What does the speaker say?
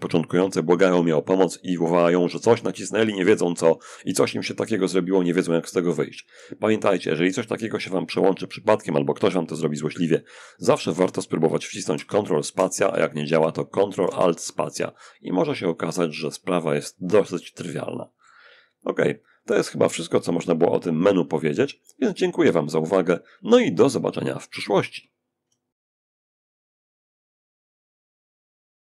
początkujące błagają mnie o pomoc i wołają, że coś nacisnęli, nie wiedzą co i coś im się takiego zrobiło, nie wiedzą jak z tego wyjść. Pamiętajcie, jeżeli coś takiego się wam przełączy przypadkiem albo ktoś wam to zrobi złośliwie, zawsze warto spróbować wcisnąć Ctrl spacja, a jak nie działa to Ctrl Alt spacja i może się okazać, że sprawa jest dosyć trywialna. Okej, to jest chyba wszystko, co można było o tym menu powiedzieć, więc dziękuję wam za uwagę, no i do zobaczenia w przyszłości.